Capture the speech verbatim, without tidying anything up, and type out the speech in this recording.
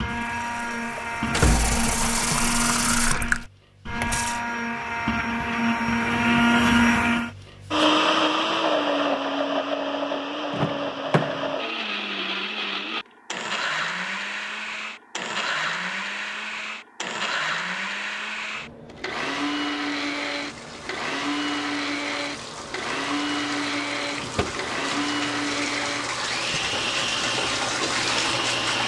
(no speech)